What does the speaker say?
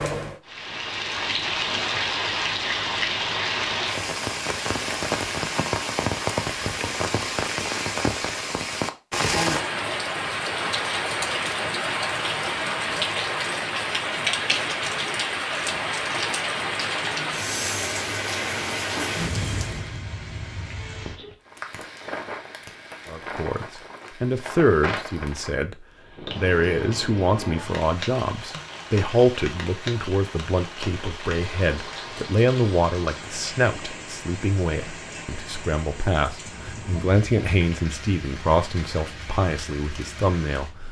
And a third, Stephen said, there is, who wants me for odd jobs. They halted, looking towards the blunt cape of Bray Head that lay on the water like the snout of a sleeping whale, to scramble past, and glancing at Haines and Stephen, crossed himself piously with his thumbnail